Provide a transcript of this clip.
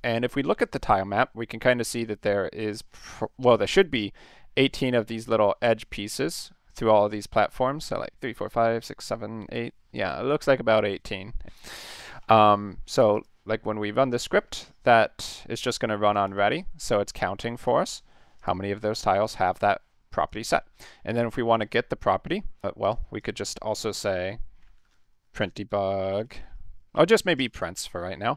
And if we look at the tile map, we can kind of see that there is, well, there should be 18 of these little edge pieces through all of these platforms. So like 3, 4, 5, 6, 7, 8. Yeah, it looks like about 18. So like when we run the script, that is just going to run on ready. So it's counting for us how many of those tiles have that property set. And then if we want to get the property, well, we could just also say print debug, or just maybe prints for right now.